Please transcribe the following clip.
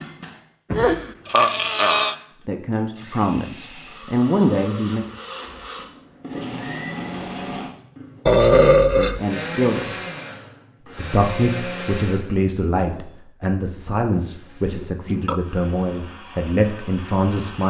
that comes to prominence. And one day he met and killed it. The darkness which had replaced the light, and the silence which had succeeded the turmoil, had left in Franz's mind